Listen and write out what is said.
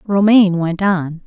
Romain went on.